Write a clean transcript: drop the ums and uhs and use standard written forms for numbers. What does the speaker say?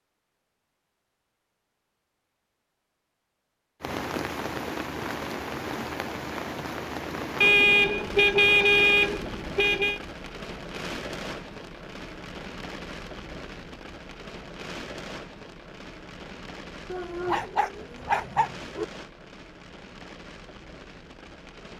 (no speech)